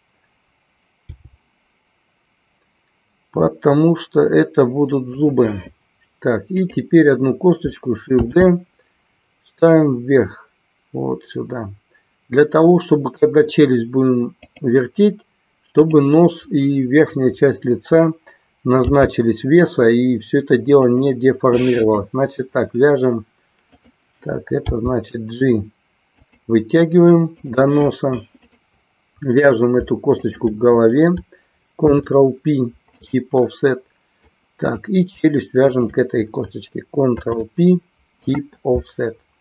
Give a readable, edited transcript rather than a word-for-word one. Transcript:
Потому что это будут зубы. Так, и теперь одну косточку Shift-D ставим вверх. Вот сюда. Для того, чтобы когда челюсть будем вертеть, чтобы нос и верхняя часть лица назначились веса и все это дело не деформировалось. Значит так, вяжем. Так, это значит G. Вытягиваем до носа. Вяжем эту косточку к голове. Ctrl-P. Keep Offset. Так, и челюсть вяжем к этой косточке. Ctrl-P. Keep Offset.